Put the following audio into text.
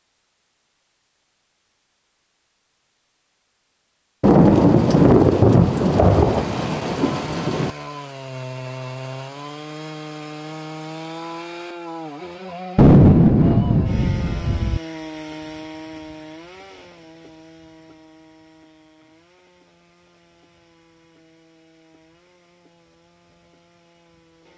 (no speech)